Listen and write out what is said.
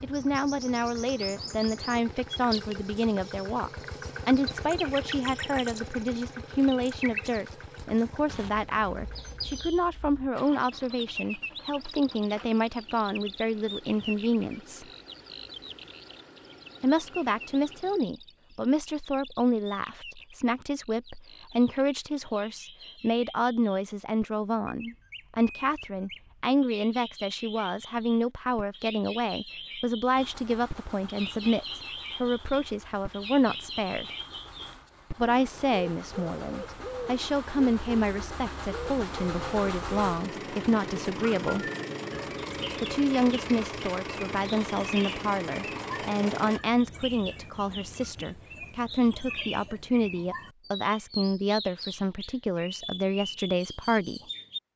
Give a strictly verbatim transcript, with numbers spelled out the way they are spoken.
It was now but an hour later than the time fixed on for the beginning of their walk, and in spite of what she had heard of the prodigious accumulation of dirt in the course of that hour, she could not from her own observation help thinking that they might have gone with very little inconvenience. "I must go back to Miss Tilney." But Mr. Thorpe only laughed, smacked his whip, encouraged his horse, made odd noises, and drove on; and Catherine, angry and vexed as she was, having no power of getting away, was obliged to give up the point and submit. Her reproaches, however, were not spared. "But I say, Miss Moreland, I shall come and pay my respects at Fullerton before it is long, if not disagreeable." The two youngest Miss Thorpes were by themselves in the parlour, and on Anne's quitting it to call her sister, Catherine took the opportunity of asking the other for some particulars of their yesterday's party.